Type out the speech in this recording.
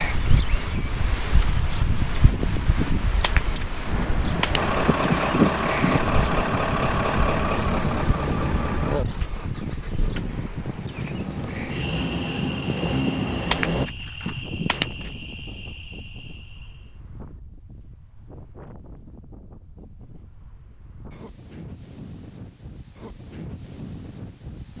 (no speech)